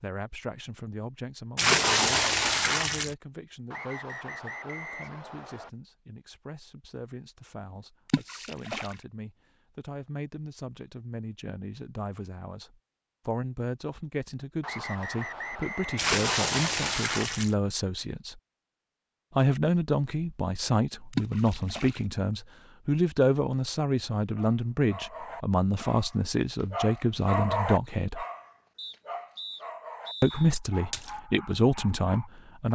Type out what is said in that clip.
their abstraction from the objects among which they live, but rather their conviction that those objects have all come into existence in express subservience to fowls, has so enchanted me that I have made them the subject of many journeys at divers hours. Foreign birds often get into good society, but British birds are inseparable from low associates. I have known a donkey, by sight, we were not on speaking terms, who lived over on the Surrey side of London Bridge, among the fastnesses of Jacob's Island and Dockhead. Spoke mistily. It was autumn time, and